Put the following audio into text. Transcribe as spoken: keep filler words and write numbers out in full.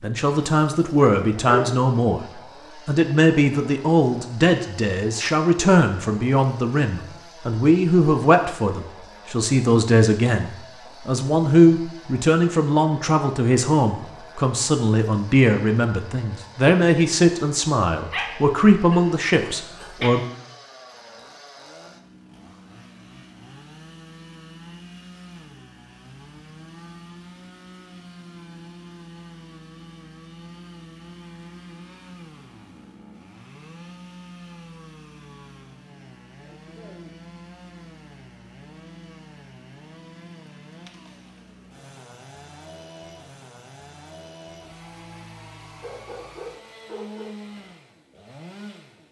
Then shall the times that were be times no more, and it may be that the old, dead days shall return from beyond the rim, and we who have wept for them shall see those days again, as one who, returning from long travel to his home, comes suddenly on dear remembered things. There may he sit and smile, or creep among the ships, or